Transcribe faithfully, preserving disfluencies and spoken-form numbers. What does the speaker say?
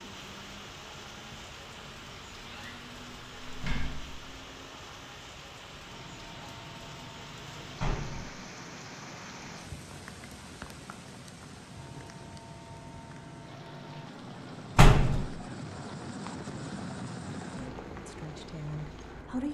Stretched in. How do you